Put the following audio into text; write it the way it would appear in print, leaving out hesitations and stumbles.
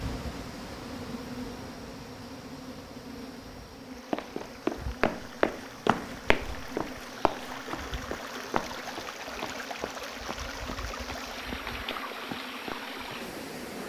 (no speech)